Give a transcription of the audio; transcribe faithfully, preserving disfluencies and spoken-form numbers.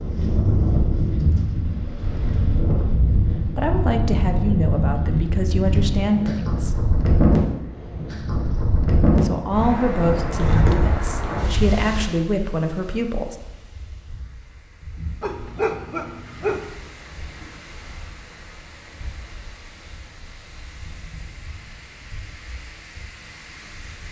But I would like to have you know about them because you understand things. So all her boasts amounted to this: she had actually whipped one of her pupils.